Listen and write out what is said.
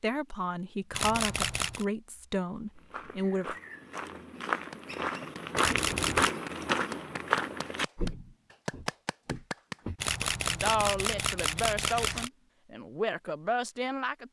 Thereupon he caught up a great stone, and would have... The door literally burst open, and Whitaker burst in like a